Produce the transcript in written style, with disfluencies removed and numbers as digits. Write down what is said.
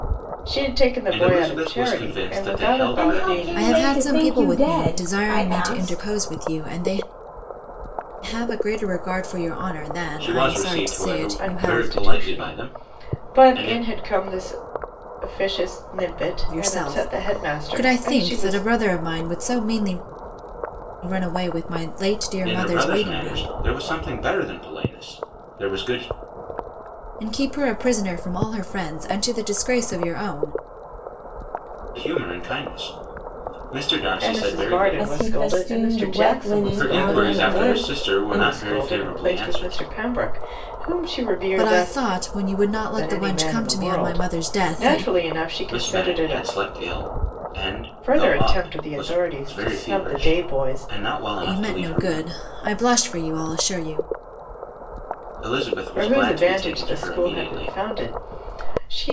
She had taken the boy out of charity, and without a thought being... I have had some people with me desiring me to interpose with you, and they have a greater regard for your honor than, I'm sorry to say it, you have. But in had come this officious nimpet yourself. And upset the headmaster. Could I think that a brother of mine would so meanly run away with my late dear mother's waiting maid? There was something better than politeness. There was good... And keep her a prisoner from all her friends, and to the disgrace of your own. Humor and kindness. Mr. Darcy said very well. Was scolded, and Mr. Jackson was scolded. Her inquiries after her sister were not very favorably answered. Mr. Pembroke, whom she revered. But I thought, when you would not let the wench come to me on my mother's death... Naturally enough, she considered it a slept-ill, and further attempt of the authorities to snub the day boys. And not well enough. You meant no good. I blushed for you, I'll assure you. Elizabeth was glad to be taken to her immediately. She